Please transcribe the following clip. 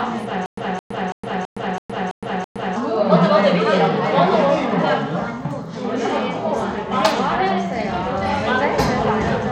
(no speech)